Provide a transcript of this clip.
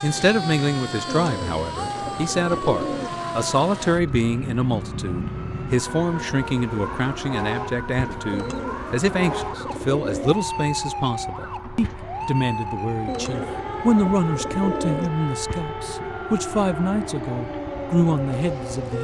Instead of mingling with his tribe, however, he sat apart, a solitary being in a multitude, his form shrinking into a crouching and abject attitude, as if anxious to fill as little space as possible. Demanded the weary chief, when the runners count to him the scalps, which 5 nights ago grew on the heads of the